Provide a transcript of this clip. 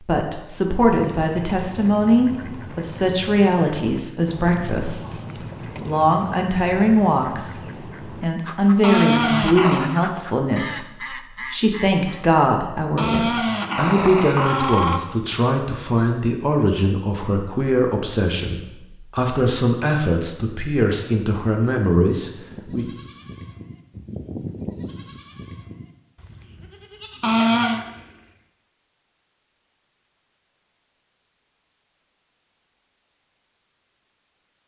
but supported by the testimony of such realities as breakfasts, long untiring walks, and unvarying blooming healthfulness. She thanked God, however. I began at once to try to find the origin of her queer obsession. After some efforts to pierce into her memories,